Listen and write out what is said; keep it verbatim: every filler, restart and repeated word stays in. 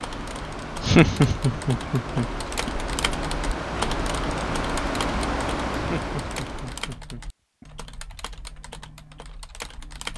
(no speech)